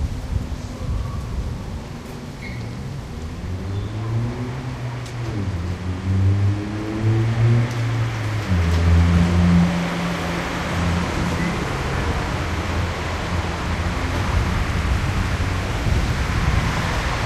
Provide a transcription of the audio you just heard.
(no speech)